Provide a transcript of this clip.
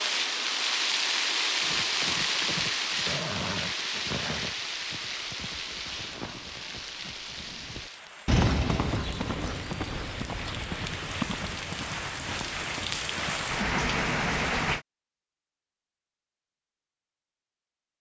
(no speech)